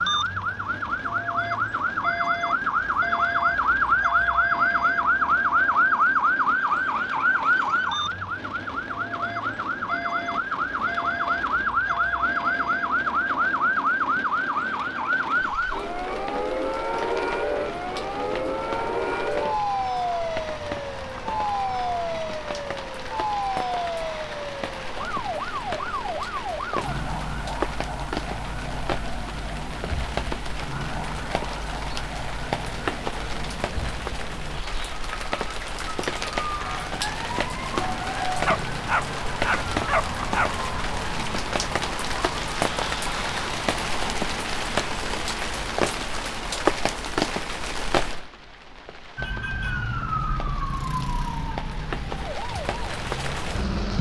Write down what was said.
(no speech)